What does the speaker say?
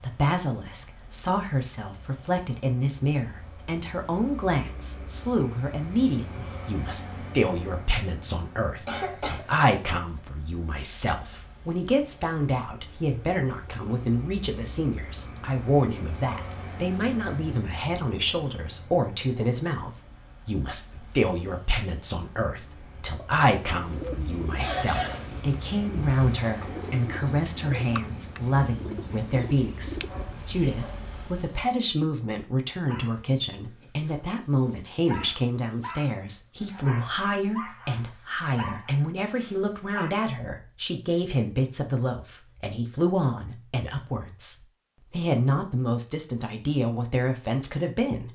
The basilisk saw herself reflected in this mirror, and her own glance slew her immediately. You must feel your penance on earth till I come for you myself. When he gets found out, he had better not come within reach of the seniors. I warn him of that. They might not leave him a head on his shoulders or a tooth in his mouth. You must feel your penance on earth till I come for you myself. They came round her and caressed her hands lovingly with their beaks. Judith, with a pettish movement, returned to her kitchen, and at that moment Hamish came downstairs. He flew higher and higher, and whenever he looked round at her, she gave him bits of the loaf, and he flew on and upwards. They had not the most distant idea what their offense could have been.